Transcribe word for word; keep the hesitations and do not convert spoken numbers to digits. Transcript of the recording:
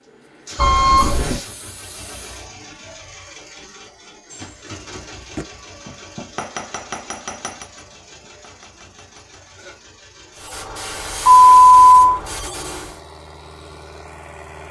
(no speech)